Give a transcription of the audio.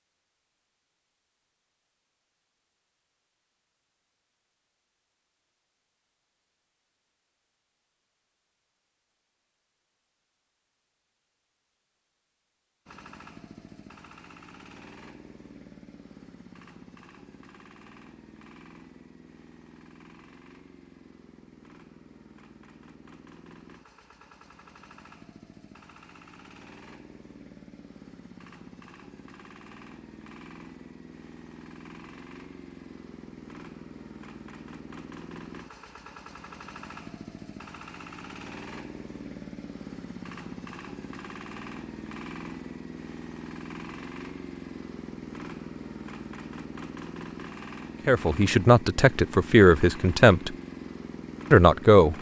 Careful he should not detect it for fear of his contempt. Better not go.